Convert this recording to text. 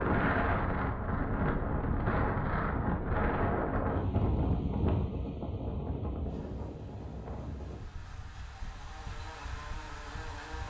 (no speech)